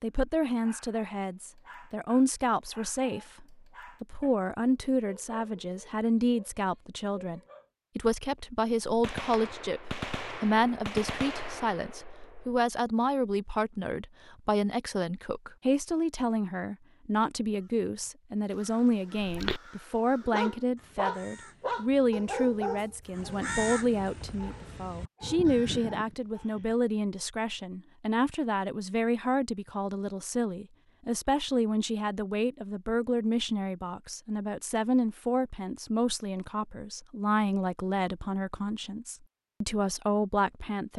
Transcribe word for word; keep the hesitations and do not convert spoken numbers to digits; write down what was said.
They put their hands to their heads. Their own scalps were safe. The poor, untutored savages had indeed scalped the children. It was kept by his old college gyp, a man of discreet silence, who was admirably partnered by an excellent cook. Hastily telling her not to be a goose and that it was only a game, the four blanketed, feathered, really and truly redskins went boldly out to meet the foe. She knew she had acted with nobility and discretion, and after that it was very hard to be called a little silly, especially when she had the weight of the burglared missionary box and about seven and fourpence, mostly in coppers, lying like lead upon her conscience. To us, O Black Panther,